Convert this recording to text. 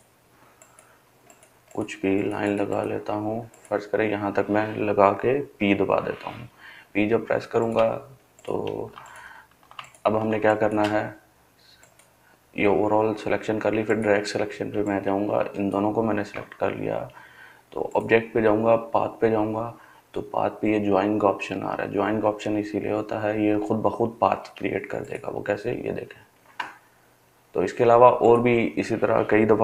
कुछ भी लाइन लगा लेता हूँ। फर्ज करें यहाँ तक मैं लगा के P दबा देता हूँ। P जब प्रेस करूँगा तो अब हमने क्या करना है, ये ओवरऑल सिलेक्शन कर ली, फिर डायरेक्ट सिलेक्शन पे मैं जाऊँगा। इन दोनों को मैंने सेलेक्ट कर लिया तो ऑब्जेक्ट पे जाऊँगा, पाथ पे जाऊँगा तो पाथ पे ये ज्वाइन का ऑप्शन आ रहा है। ज्वाइन का ऑप्शन इसीलिए होता है, ये खुद ब खुद पाथ क्रिएट कर देगा। वो कैसे, ये देखें। तो इसके अलावा और भी इसी तरह कई दफ़ा